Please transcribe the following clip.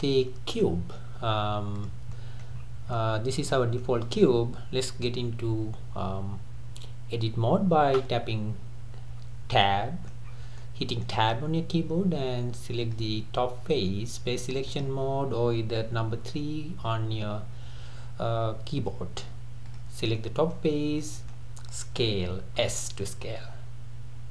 a cube. This is our default cube. Let's get into edit mode by tapping tab, hitting tab on your keyboard, and select the top face, space selection mode, or either number 3 on your keyboard. Select the top face, scale S to scale.